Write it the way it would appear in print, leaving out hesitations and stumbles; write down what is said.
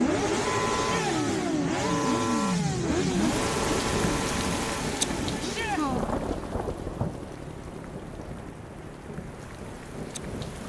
(no speech)